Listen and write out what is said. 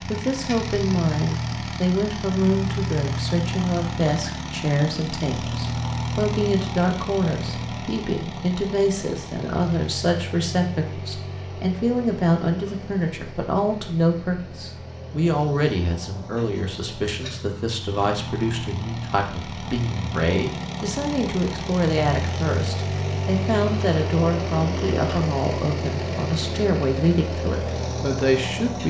With this hope in mind, they went from room to room, searching on desks, chairs, and tables, poking into dark corners, peeping into vases and other such receptacles, and feeling about under the furniture, but all to no purpose. We already had some earlier suspicions that this device produced a new type of beam ray. Deciding to explore the attic first, they found that a door from the upper hall opened on a stairway leading to it. But they should be